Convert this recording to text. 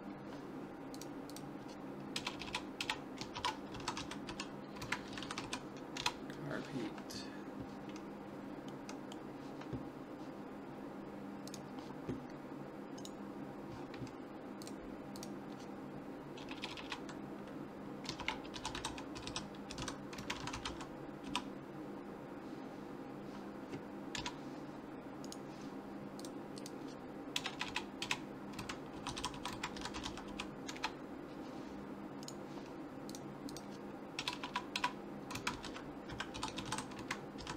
Carpeet.